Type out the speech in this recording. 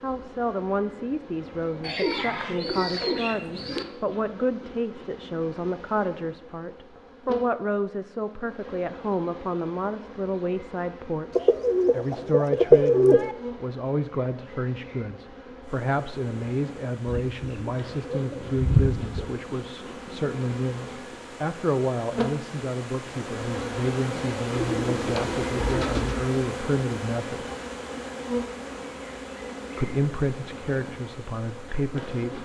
How seldom one sees these roses except in cottage gardens, but what good taste it shows on the cottager's part. For what rose is so perfectly at home upon the modest little wayside porch? Every store I traded with was always glad to furnish goods, perhaps in amazed admiration of my system of doing business, which was certainly new. After a while, Edison got a bookkeeper whose vagrancy made him look after the earlier primitive method. Could imprint its characters upon a paper tape